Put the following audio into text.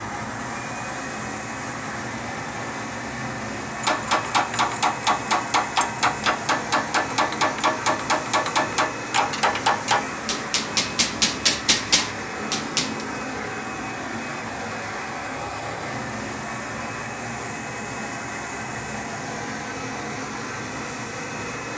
(no speech)